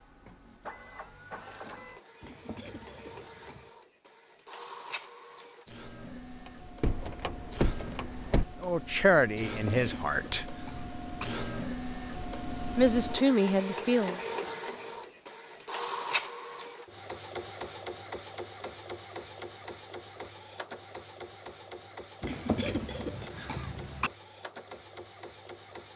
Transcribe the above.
Oh, charity in his heart. Mrs. Toomey had the feeling.